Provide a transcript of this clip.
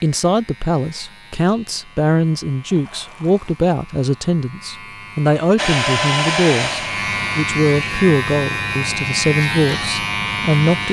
Inside the palace, counts, barons and dukes walked about as attendants, and they opened to him the doors, which were of pure gold, to the 7 dwarfs, and knocked